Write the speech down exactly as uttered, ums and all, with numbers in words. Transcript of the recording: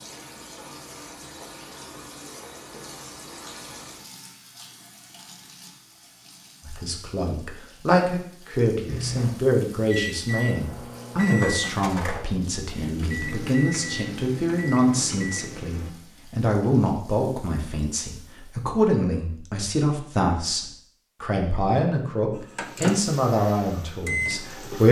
His cloak, like a courteous and very gracious man. I have a strong propensity in me to begin this chapter very nonsensically, and I will not balk my fancy. Accordingly, I set off thus: crab pie and a crook, and some other iron tools,